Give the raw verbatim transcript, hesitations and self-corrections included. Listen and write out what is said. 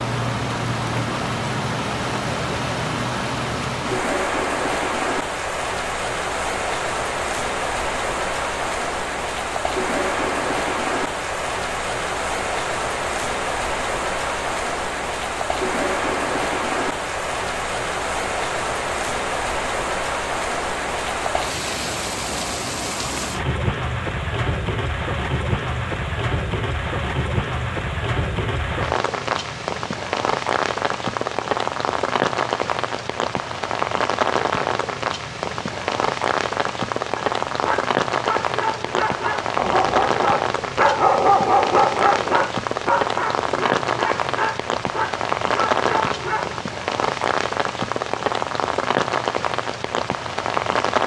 (no speech)